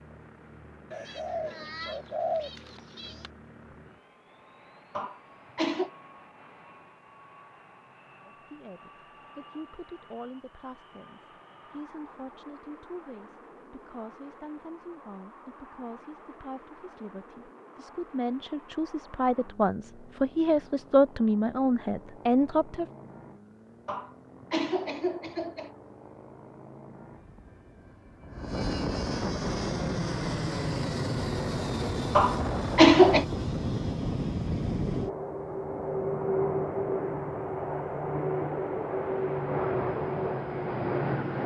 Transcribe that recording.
That you put it all in the past tense. He is unfortunate in two ways, because he has done something wrong, and because he is deprived of his liberty. This good man shall choose his bride at once, for he has restored to me my own head. Anne dropped her